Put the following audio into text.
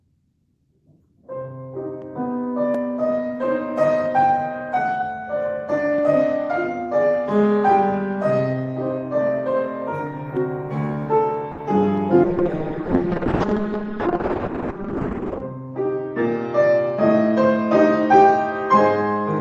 (no speech)